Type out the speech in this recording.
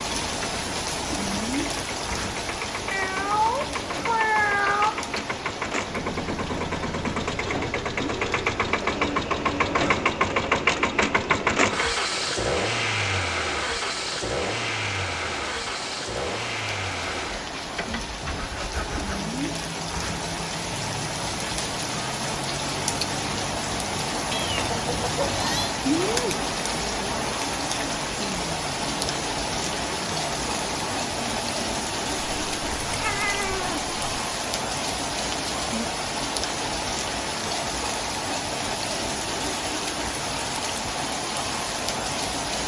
(no speech)